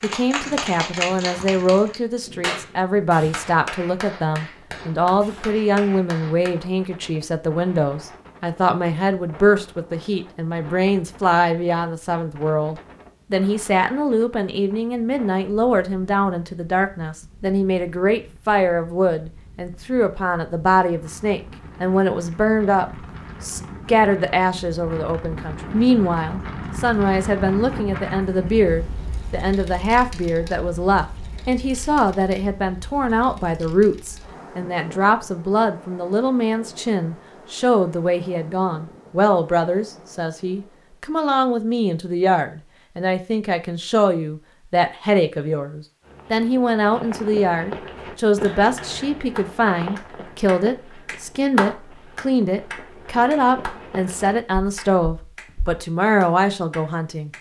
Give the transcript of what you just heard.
They came to the capital, and as they rode through the streets, everybody stopped to look at them, and all the pretty young women waved handkerchiefs at the windows. I thought my head would burst with the heat, and my brains fly beyond the seventh world. Then he sat in the loop, and evening and midnight lowered him down into the darkness. Then he made a great fire of wood, and threw upon it the body of the snake, and when it was burned up, scattered the ashes over the open country. Meanwhile, Sunrise had been looking at the end of the beard, the end of the half-beard that was left, and he saw that it had been torn out by the roots, and that drops of blood from the little man's chin showed the way he had gone. "Well, brothers," says he, "come along with me into the yard, and I think I can show you that headache of yours." Then he went out into the yard, chose the best sheep he could find, killed it, skinned it, cleaned it, cut it up, and set it on the stove. "But tomorrow I shall go hunting,"